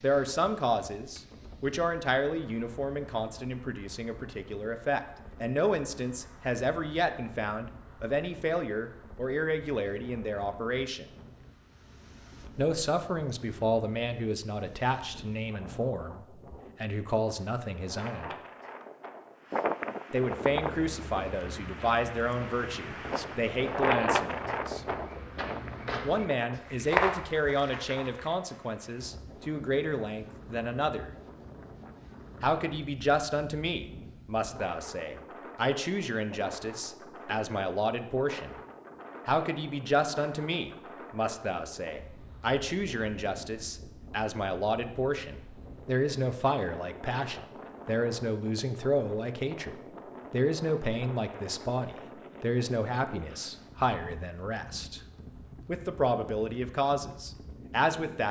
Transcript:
There are some causes which are entirely uniform and constant in producing a particular effect, and no instance has ever yet been found of any failure or irregularity in their operation. No sufferings befall the man who is not attached to name and form, and who calls nothing his own. They would fain crucify those who devise their own virtues. They hate the lonesome ones. One man is able to carry on a chain of consequences to a greater length than another. How could ye be just unto me, must thou say? I choose your injustice as my allotted portion. How could ye be just unto me, must thou say? I choose your injustice as my allotted portion. There is no fire like passion. There is no losing throw like hatred. There is no pain like this body. There is no happiness higher than rest. With the probability of causes, as with that